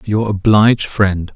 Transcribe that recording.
Your obliged friend.